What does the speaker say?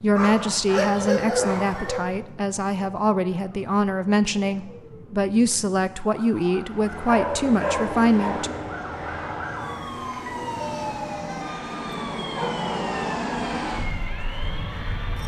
Your Majesty has an excellent appetite, as I have already had the honor of mentioning, but you select what you eat with quite too much refinement.